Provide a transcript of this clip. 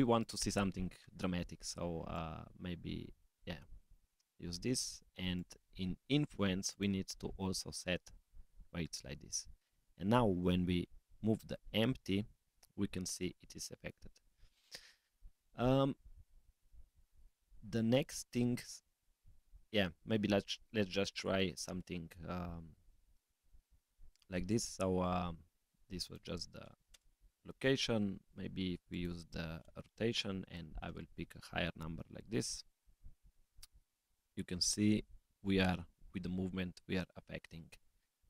we want to see something dramatic, so maybe, yeah, use this. And in influence we need to also set weights like this. And now when we move the empty, we can see it is affected. The next things, yeah, maybe let's just try something like this. So this was just the location. Maybe if we use the rotation and I will pick a higher number like this, you can see we are with the movement we are affecting